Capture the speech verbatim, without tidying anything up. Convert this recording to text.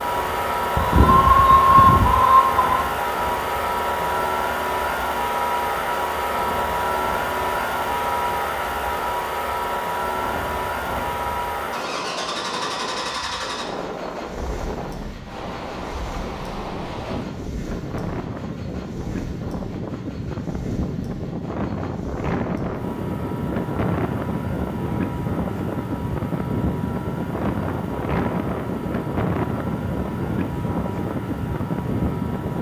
(no speech)